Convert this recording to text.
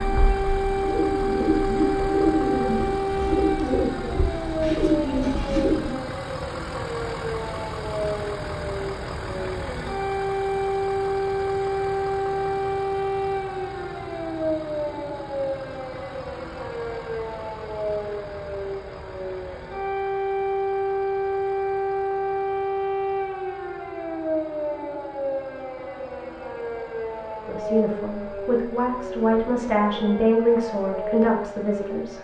Uniform, with waxed white mustache and dangling sword, conducts the visitors.